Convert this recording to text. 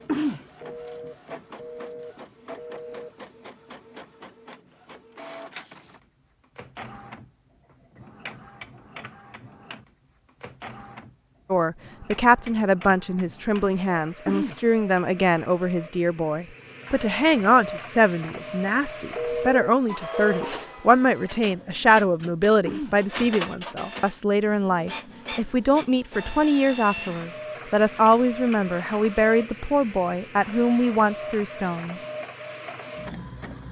The captain had a bunch in his trembling hands and was strewing them again over his dear boy. But to hang on to 70 is nasty. Better only to 30. One might retain a shadow of nobility by deceiving oneself. Us later in life, if we don't meet for 20 years afterwards, let us always remember how we buried the poor boy at whom we once threw stones.